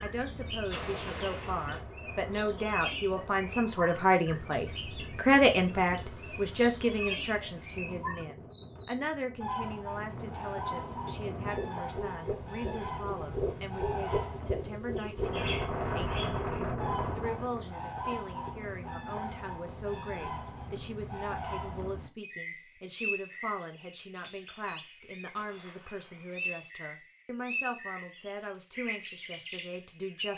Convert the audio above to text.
I don't suppose we shall go far, but no doubt he will find some sort of hiding place. Kreta, in fact, was just giving instructions to his men. Another, containing the last intelligence she has had from her son, reads as follows, and was dated September 19, 1803. The revulsion of feeling at hearing her own tongue was so great that she was not capable of speaking, and she would have fallen had she not been clasped in the arms of the person who addressed her. "Myself," Ronald said, "I was too anxious yesterday to do justice